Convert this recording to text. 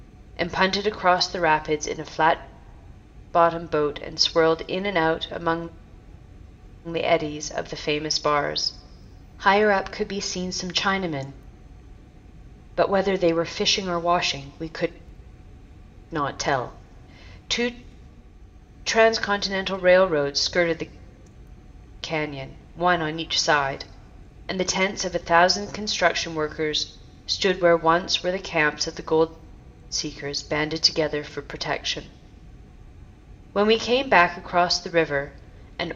and punted across the rapids in a flat-bottomed boat and swirled in and out among the eddies of the famous bars. Higher up could be seen some Chinamen, but whether they were fishing or washing, we could not tell. 2 transcontinental railroads skirted the canyon, one on each side, and the tents of 1,000 construction workers stood where once were the camps of the gold seekers banded together for protection. When we came back across the river, an